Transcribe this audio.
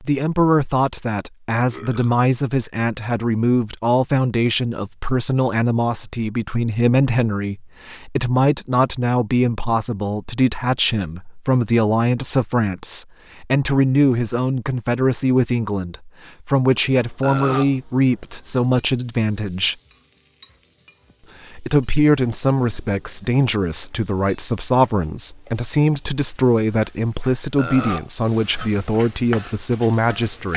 The emperor thought that, as the demise of his aunt had removed all foundation of personal animosity between him and Henry, it might not now be impossible to detach him from the alliance of France, and to renew his own confederacy with England, from which he had formerly reaped so much advantage. It appeared in some respects dangerous to the rights of sovereigns, and seemed to destroy that implicit obedience on which the authority of the civil magistrate